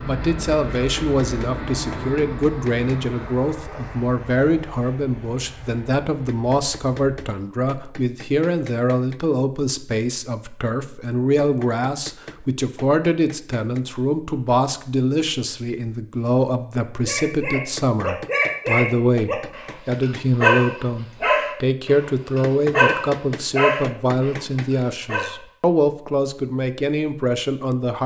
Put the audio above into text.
But its elevation was enough to secure a good drainage and a growth of more varied herb and bush than that of the moss-covered tundra, with here and there a little open space of turf and real grass which afforded its tenants room to bask deliciously in the glow of the precipitate summer. "By the way," added he in a low tone, "take care to throw away that cup of syrup of violets in the ashes." No wolf-claws could make any impression on the